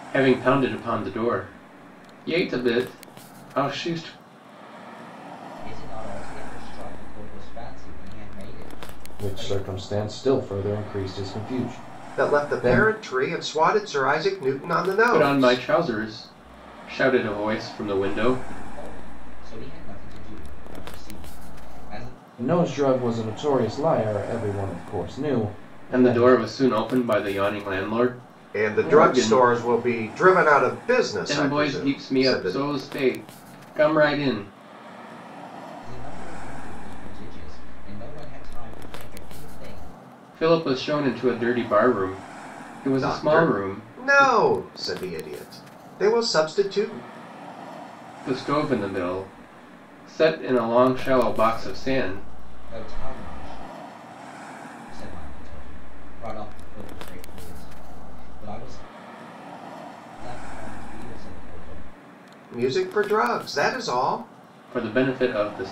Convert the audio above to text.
having pounded upon the door. "Yait a bit. I'll shoot." Is it not altogether struck with Corporal fancy when he had made it? Which circumstance still further increased his confusion. That left the parent tree and swatted Sir Isaac Newton on the nose. "Put on my trousers," shouted a voice from the window. So he had nothing to do with the proceedings. Nosedrug was a notorious liar, everyone of course knew. And the door was soon opened by the yawning landlord. "And the drugstores will be driven out of business, Them boys keeps me up, so stay. Come right in." Philip was shown into a dirty bar room. It was a small room. "No," said the idiot. "They will substitute the stove in the middle, set in a long shallow box of sand." "Music for drugs, that is all." For the benefit of the